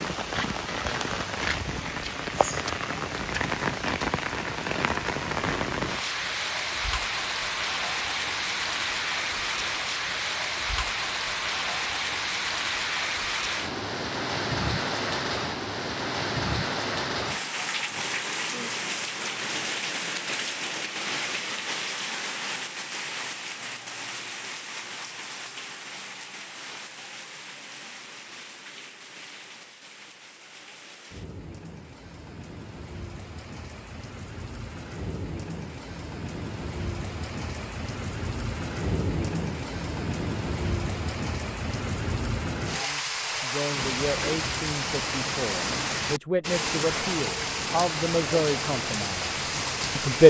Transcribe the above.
During the year 1854, which witnessed the repeal of the Missouri Compromise.